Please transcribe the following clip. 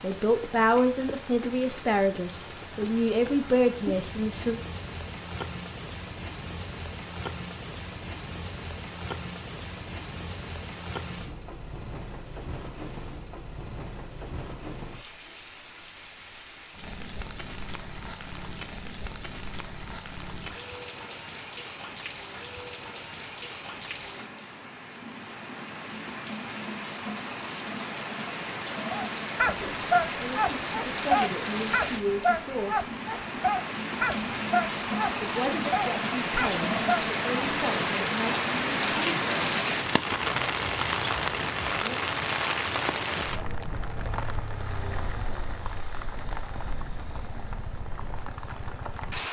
They built bowers in the feathery asparagus. They knew every bird's nest in the discovered it nearly 2 years before. It wasn't exactly tame, but every felt that it might be